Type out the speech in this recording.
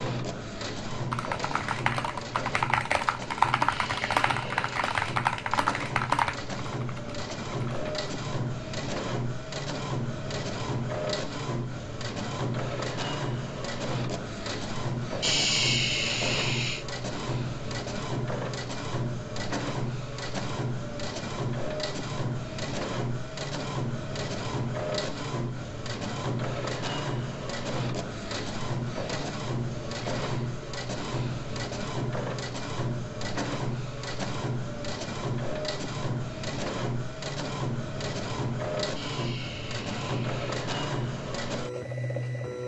(no speech)